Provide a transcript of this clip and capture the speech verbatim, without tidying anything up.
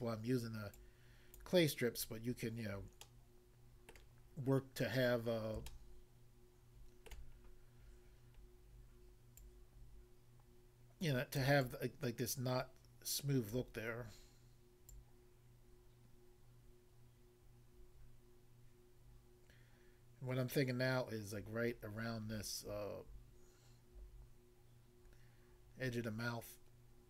Well, I'm using the clay strips, but you can, you know, work to have uh, you know, to have like, like this not smooth look there. What I'm thinking now is like right around this uh, edge of the mouth,